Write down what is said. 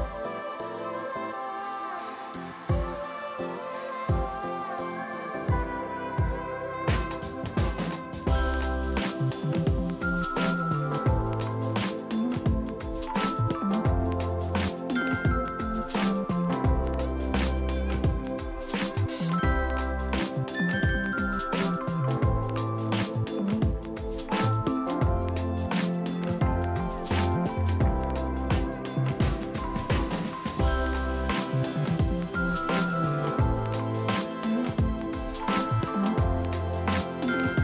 (no speech)